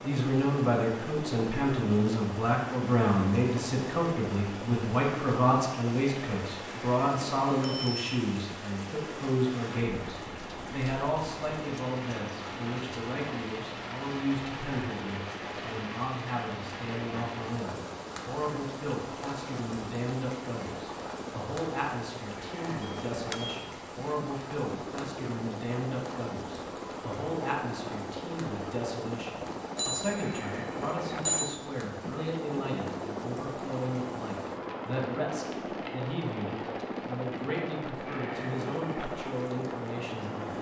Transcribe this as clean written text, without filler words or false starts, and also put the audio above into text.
These were known by their coats and pantaloons of black or brown, made to sit comfortably, with white cravats and waistcoats, broad, solid-looking shoes, and thick hose or gaiters. They had all slightly bald heads, from which the right ears, always used tentatively, had an odd habit of standing off on end, horrible filth festered in the dammed-up gutters. The whole atmosphere teemed with desolation. Horrible filth festered in the dammed-up gutters. The whole atmosphere teemed with desolation. A second traffic brought us into a square brilliantly lighted and overflowing with light. That rest, that evening, would have greatly preferred to his own perpetual inclinations of